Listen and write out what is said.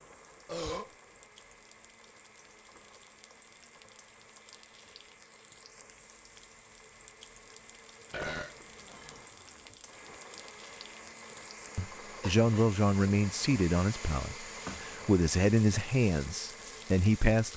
Jean Valjean remained seated on his pallet, with his head in his hands, and he passed